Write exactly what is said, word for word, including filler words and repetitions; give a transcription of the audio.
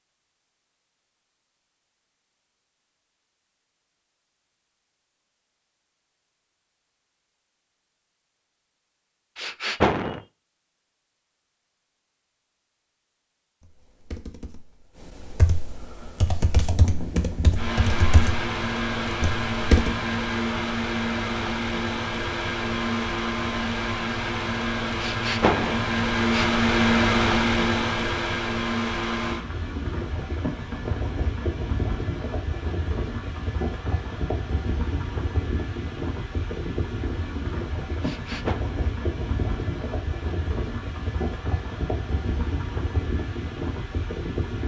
(no speech)